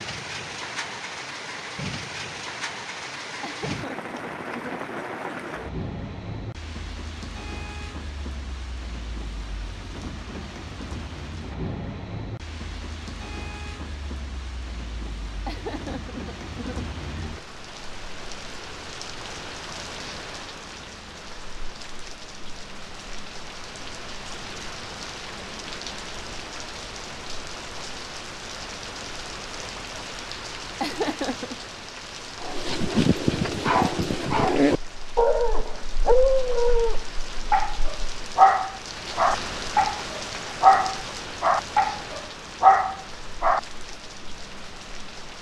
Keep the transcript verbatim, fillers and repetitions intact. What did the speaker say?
(no speech)